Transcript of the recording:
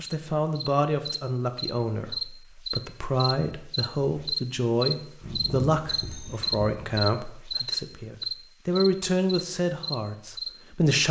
they found the body of its unlucky owner, but the pride, the hope, the joy, the luck of Roaring Camp had disappeared. They were returning with sad hearts, when the